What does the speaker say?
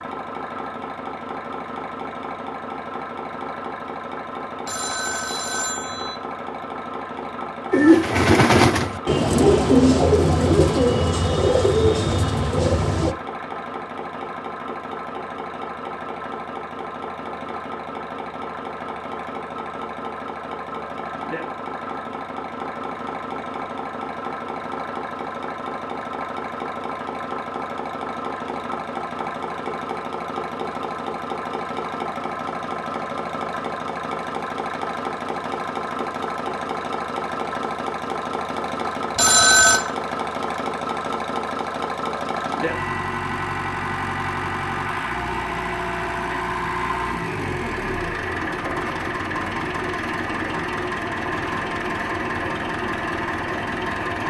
(no speech)